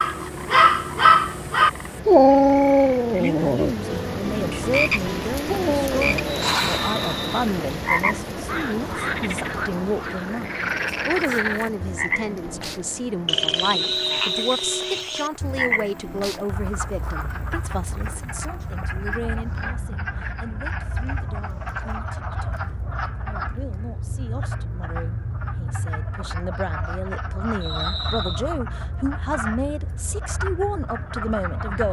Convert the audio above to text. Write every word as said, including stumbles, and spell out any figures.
Ordering one of his attendants to precede him with a light, the dwarf skipped jauntily away to gloat over his victim. Prince Vasily said something to Lorraine in passing, and went through the door on tiptoe. "You will not see Austin, Lorraine," he said, pushing the brandy a little nearer. "Brother Joe, who has made sixty-one up to the moment of going